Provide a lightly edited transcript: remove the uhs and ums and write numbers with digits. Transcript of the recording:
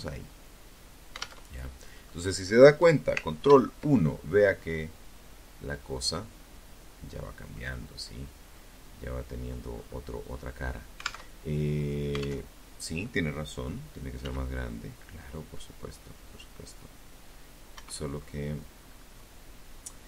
ahí. ¿Ya? Entonces, si se da cuenta, control 1, vea que la cosa ya va cambiando, ¿sí? Ya va teniendo otra cara. Sí, tiene razón, tiene que ser más grande, claro, por supuesto. Solo que